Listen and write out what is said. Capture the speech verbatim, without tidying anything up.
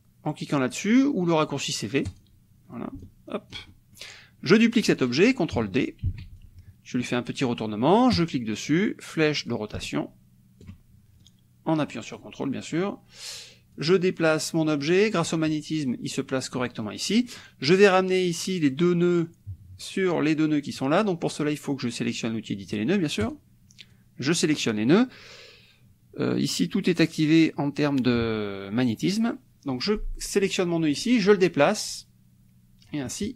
en cliquant là-dessus, ou le raccourci C V. Voilà, hop. Je duplique cet objet, contrôle D. Je lui fais un petit retournement, je clique dessus, flèche de rotation, en appuyant sur contrôle bien sûr. Je déplace mon objet, grâce au magnétisme, il se place correctement ici. Je vais ramener ici les deux nœuds sur les deux nœuds qui sont là, donc pour cela il faut que je sélectionne l'outil éditer les nœuds bien sûr. Je sélectionne les nœuds. Euh, ici tout est activé en termes de magnétisme. Donc je sélectionne mon nœud ici, je le déplace, et ainsi